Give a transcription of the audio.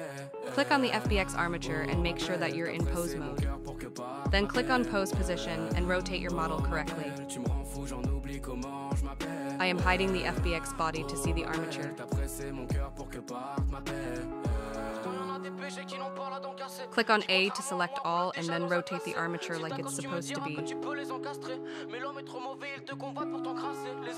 Click on the FBX armature and make sure that you're in pose mode. Then click on pose position and rotate your model correctly. I am hiding the FBX body to see the armature. Click on A to select all and then rotate the armature like it's supposed to be.